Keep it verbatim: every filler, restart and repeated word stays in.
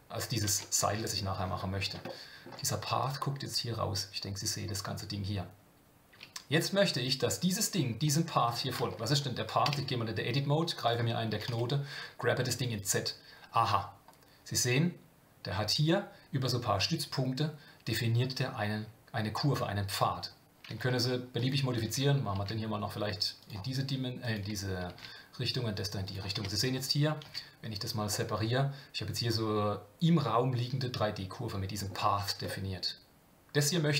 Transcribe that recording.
also dieses Seil, das ich nachher machen möchte. Dieser Part guckt jetzt hier raus. Ich denke, Sie sehen das ganze Ding hier. Jetzt möchte ich, dass dieses Ding diesem Part hier folgt. Was ist denn der Part? Ich gehe mal in den Edit-Mode, greife mir einen der Knoten, grabbe das Ding in Z. Aha, Sie sehen, der hat hier über so ein paar Stützpunkte definiert der eine, eine Kurve, einen Pfad. Den können Sie beliebig modifizieren. Machen wir den hier mal noch vielleicht in diese, Dimen äh, in diese Richtung und das da in die Richtung. Sie sehen jetzt hier, wenn ich das mal separiere, ich habe jetzt hier so im Raum liegende drei D-Kurve mit diesem Path definiert. Das hier möchte